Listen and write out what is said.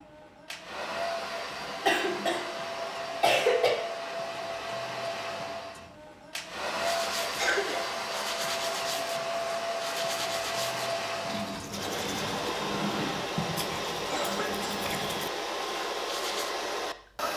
(no speech)